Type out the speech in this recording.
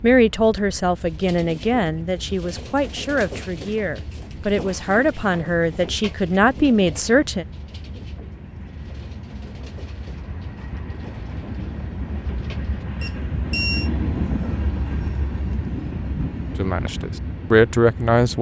Mary told herself again and again that she was quite sure of Tregear, but it was hard upon her that she could not be made certain. To manage this, we had to recognize